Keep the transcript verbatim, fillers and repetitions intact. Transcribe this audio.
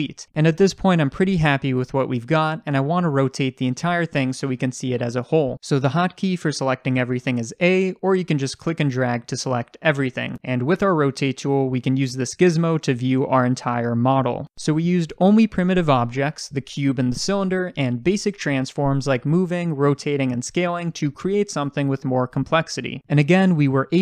And at this point, I'm pretty happy with what we've got, and I want to rotate the entire thing so we can see it as a whole. So the hotkey for selecting everything is A, or you can just click and drag to select everything. And with our rotate tool, we can use this gizmo to view our entire model. So we used only primitive objects, the cube and the cylinder, and basic transforms like moving, rotating, and scaling to create something with more complexity. And again, we were able